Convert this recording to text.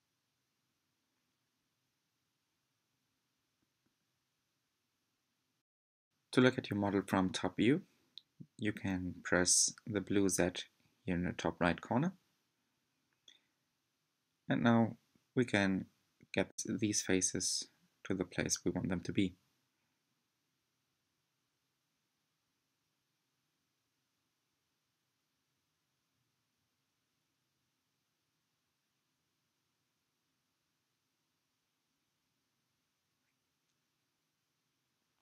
To look at your model from top view, you can press the blue Z here in the top right corner. And now we can get these faces to the place we want them to be.